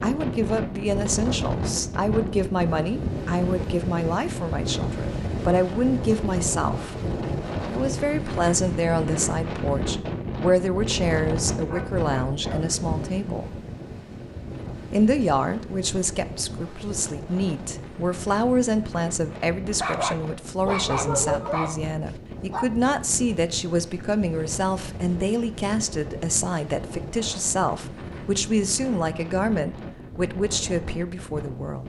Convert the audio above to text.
I would give up the essentials. I would give my money, I would give my life for my children, but I wouldn't give myself. It was very pleasant there on the side porch, where there were chairs, a wicker lounge, and a small table. In the yard, which was kept scrupulously neat, were flowers and plants of every description which flourishes in South Louisiana. He could not see that she was becoming herself, and daily casted aside that fictitious self, which we assume like a garment with which to appear before the world.